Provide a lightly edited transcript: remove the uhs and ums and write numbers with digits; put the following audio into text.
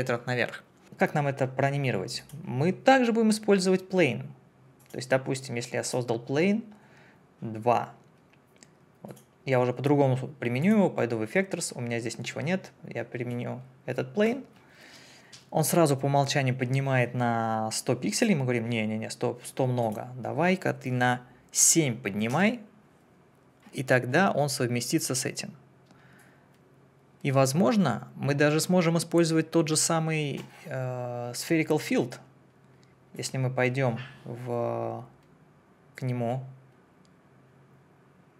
этот наверх. Как нам это проанимировать? Мы также будем использовать plane. То есть, допустим, если я создал plane 2, вот, я уже по-другому применю его, пойду в Effectors, у меня здесь ничего нет, я применю этот plane. Он сразу по умолчанию поднимает на 100 пикселей, мы говорим, не-не-не, 100 много, давай-ка ты на 7 поднимай, и тогда он совместится с этим. И, возможно, мы даже сможем использовать тот же самый Spherical Field. Если мы пойдем к нему